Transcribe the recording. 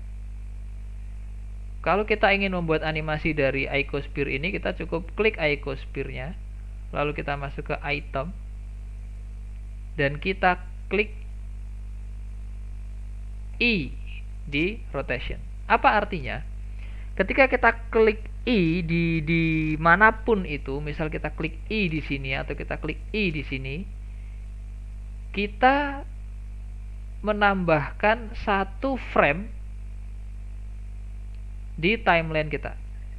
Kalau kita ingin membuat animasi dari icosphere ini, kita cukup klik icosphere-nya, lalu kita masuk ke item, dan kita klik I di rotation. Apa artinya? Ketika kita klik I di manapun itu, misal kita klik I di sini atau kita klik I di sini, kita menambahkan satu frame di timeline kita.